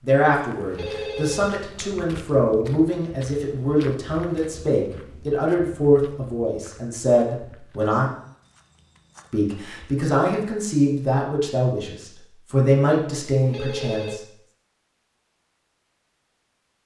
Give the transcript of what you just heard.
Thereafterward, the summit to and fro, moving as if it were the tongue that spake, it uttered forth a voice, and said, When I speak, because I have conceived that which thou wishest, for they might disdain perchance